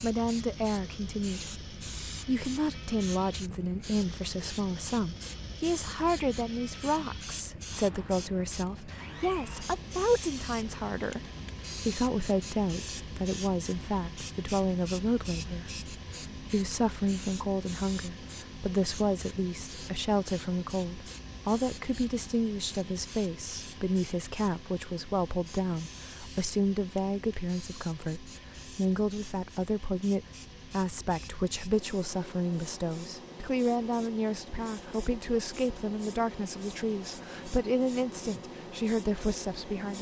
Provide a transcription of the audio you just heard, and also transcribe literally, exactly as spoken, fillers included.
Madame de R continued, "You cannot obtain lodgings in an inn for so small a sum." "He is harder than these rocks," said the girl to herself. "Yes, a thousand times harder." He thought without doubt that it was, in fact, the dwelling of a road laborer. He was suffering from cold and hunger, but this was, at least, a shelter from the cold. All that could be distinguished of his face, beneath his cap, which was well pulled down, assumed a vague appearance of comfort, mingled with that other poignant aspect which habitual suffering bestows. He quickly ran down the nearest path, hoping to escape them in the darkness of the trees, but in an instant she heard their footsteps behind